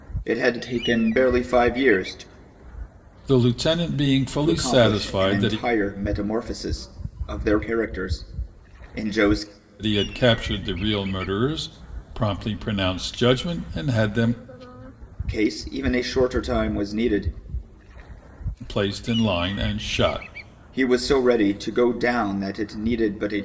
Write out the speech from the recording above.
It had taken barely 5 years. The lieutenant being fully satisfied that entire metamorphosis of their characters. In Joe's case, he had captured the real murderers, promptly pronounced judgment, and had them case, even a shorter time was needed. Placed in line and shot. He was so ready to go down that it needed but a